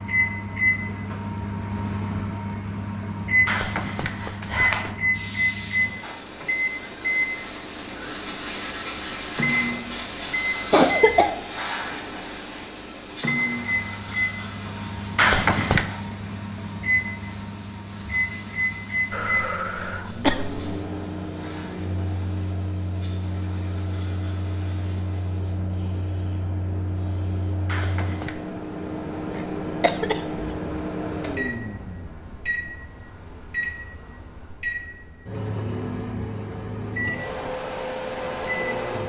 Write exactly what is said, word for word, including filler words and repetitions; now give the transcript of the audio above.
(no speech)